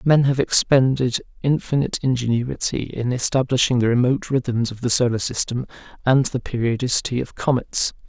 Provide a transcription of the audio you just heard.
Men have expended infinite ingenuity in establishing the remote rhythms of the solar system and the periodicity of comets.